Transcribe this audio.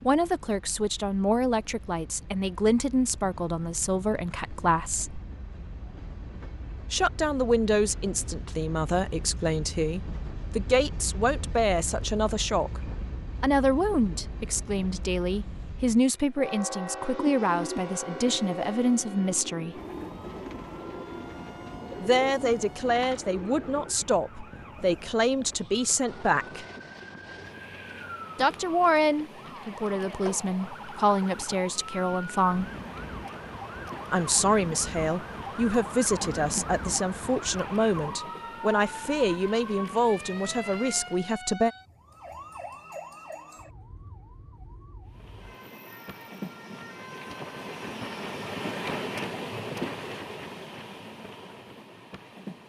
One of the clerks switched on more electric lights, and they glinted and sparkled on the silver and cut glass. "Shut down the windows instantly, Mother," explained he. "The gates won't bear such another shock." "Another wound!" exclaimed Daly, his newspaper instincts quickly aroused by this addition of evidence of mystery. There they declared they would not stop. They claimed to be sent back. "Dr. Warren," reported the policeman, calling upstairs to Carol and Fong. "I'm sorry, Miss Hale. You have visited us at this unfortunate moment, when I fear you may be involved in whatever risk we have to bear."